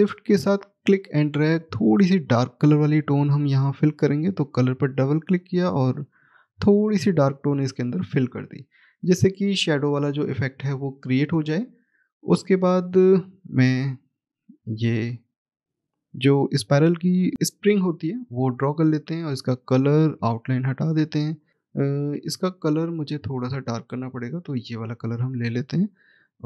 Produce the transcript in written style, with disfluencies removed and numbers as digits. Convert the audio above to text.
Shift के साथ click and drag थोड़ी सी डार्क कलर वाली टोन हम यहाँ फिल करेंगे। तो कलर पर डबल क्लिक किया और थोड़ी सी डार्क टोन इसके अंदर फिल कर दी, जिससे कि शेडो वाला जो इफ़ेक्ट है वो क्रिएट हो जाए। उसके बाद मैं ये जो स्पाइरल की स्प्रिंग होती है वो ड्रॉ कर लेते हैं और इसका कलर आउटलाइन हटा देते हैं। इसका कलर मुझे थोड़ा सा डार्क करना पड़ेगा, तो ये वाला कलर हम ले लेते हैं